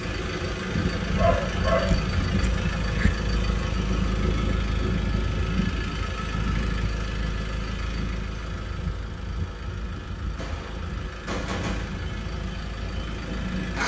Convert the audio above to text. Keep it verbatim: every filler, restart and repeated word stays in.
(no speech)